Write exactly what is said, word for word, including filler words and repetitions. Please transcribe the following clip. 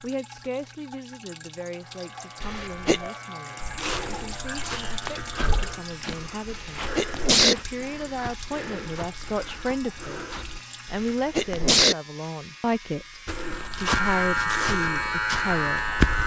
We had scarcely visited the various lakes of Cumberland and Westmoreland, and conceived an affection for some of the inhabitants, when the period of our appointment with our Scotch friend approached, and we left them to travel on. Like it, we carried a seed of terror.